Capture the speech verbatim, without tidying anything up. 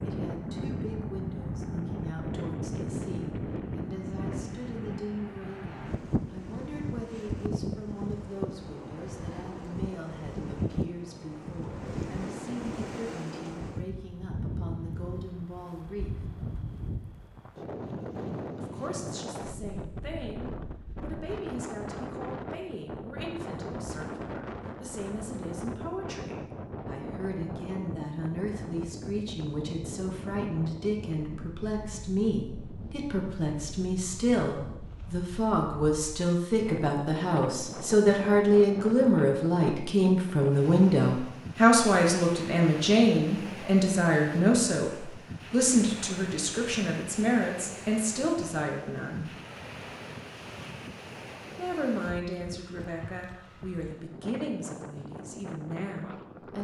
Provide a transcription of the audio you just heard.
It had two big windows looking out towards the sea, and as I stood in the dim gray light, I wondered whether it was from one of those windows that Adam Mayle had looked years before, and seen the Brigantine breaking up upon the Golden Ball Reef. Of course it's just the same thing, but a baby has got to be called babe or infant in a circular, the same as it is in poetry. I heard again that unearthly screeching which had so frightened Dick and perplexed me. It perplexed me still. The fog was still thick about the house, so that hardly a glimmer of light came from the window. Housewives looked at Emma Jane and desired no soap, listened to her description of its merits, and still desired none. Never mind, answered Rebecca. We are the beginnings of ladies, even now.